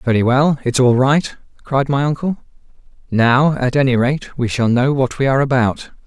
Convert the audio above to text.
"Very well, it's all right," cried my uncle. "Now, at any rate, we shall know what we are about."